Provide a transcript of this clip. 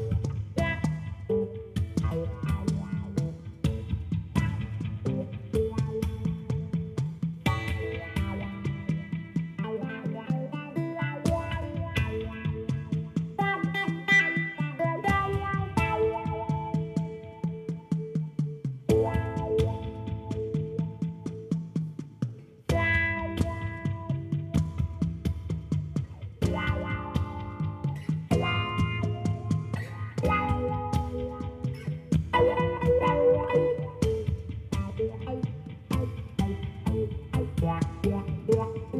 (no speech)